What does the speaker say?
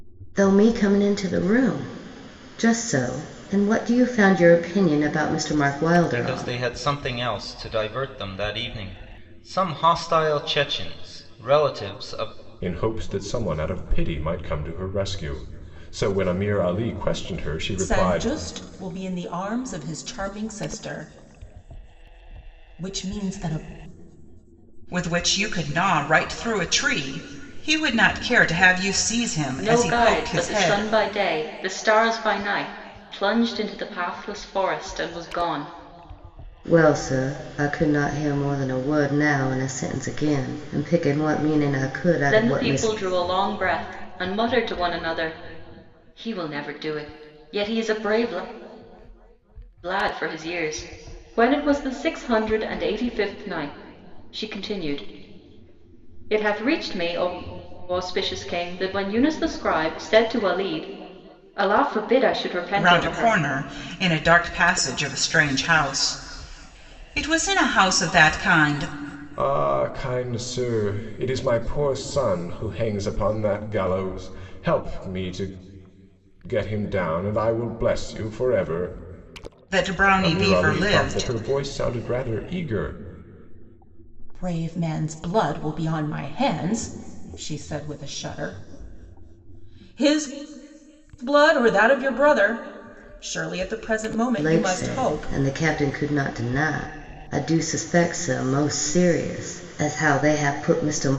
though me coming into the room. Just so. And what do you found your opinion about Mr. Mark Wilder Because they had something else to divert them that evening. Some hostile Chechens, relatives of... In hopes that someone out of pity might come to her rescue. So when Amir Ali questioned her, she replied, Sanjust will be in the arms of his charming sister. Which means that with which you could gnaw right through a tree. He would not care to have you seize him as he poked his head. No guide but the sun by day, the stars by night, plunged into the pathless forest and was gone. Well, sir, I could not hear more than a word now and a sentence again, and picking what meaning I could out of what Then the people drew a long breath, and muttered to one another, He will never do it, yet he is a brave lad for his years. When it was the 685th night, she continued, It hath reached me, O auspicious king, that when Yunus the scribe said to Walid, Allah forbid I should repent Round a corner, in a dark passage of a strange house. It was in a house of that kind. Ah, kind sir, it is my poor son who hangs upon that gallows. Help me to get him down, and I will bless you forever. That Brownie Beaver lived. That her voice sounded rather eager. Brave man's blood will be on my hands, she said with a shudder. His blood or that of your brother? Surely at the present moment you must hope. And the captain could not deny. I do suspect, sir, most serious, as how they have put Mr.